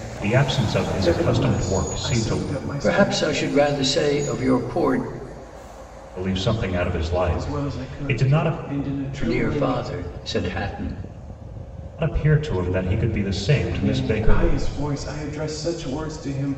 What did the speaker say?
The absence of his accustomed work seemed to... Perhaps I should rather say of your port... ...believe something out of his life. It did not... Dear father, said Hatton. It appeared to him that he could be the same to Miss Baker. By his voice, I addressed such words to him